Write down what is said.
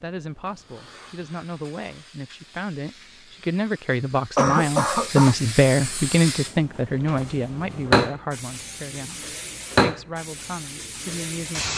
That is impossible. She does not know the way, and if she found it, she could never carry the box a mile, said Mrs. Bear, beginning to think that her new idea might be rather a hard one to carry out. Pigs rivaled Tommy to the amusement of